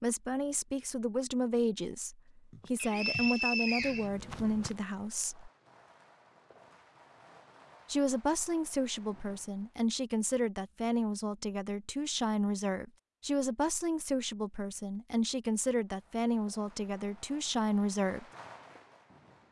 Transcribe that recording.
Miss Bunny speaks with the wisdom of ages, he said, and without another word went into the house. She was a bustling, sociable person, and she considered that Fanny was altogether too shy and reserved. She was a bustling, sociable person, and she considered that Fanny was altogether too shy and reserved.